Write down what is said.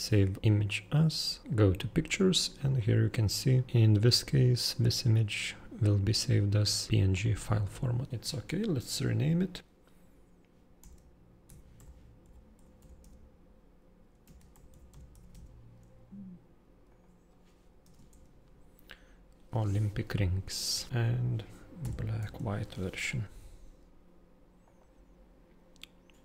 Save image as, go to pictures, and here you can see in this case this image will be saved as PNG file format. It's okay, let's rename it. Olympic rings and black-white version.